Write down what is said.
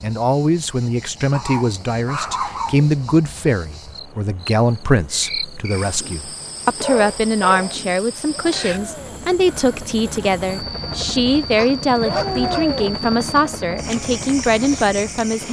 And always, when the extremity was direst, came the good fairy or the gallant prince to the rescue. Propped her up in an armchair with some cushions, and they took tea together, she very delicately drinking from a saucer and taking bread and butter from his hand.